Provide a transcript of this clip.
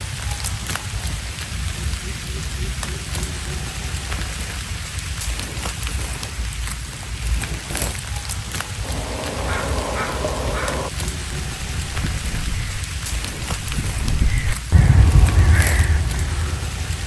(no speech)